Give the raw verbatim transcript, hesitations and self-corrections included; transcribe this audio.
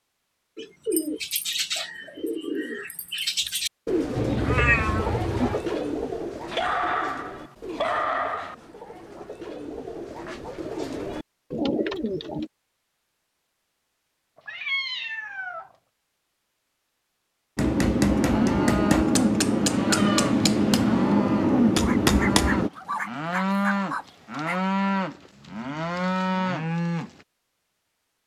(no speech)